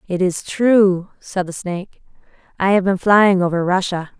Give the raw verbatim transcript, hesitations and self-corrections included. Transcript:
"It is true," said the snake. "I have been flying over Russia.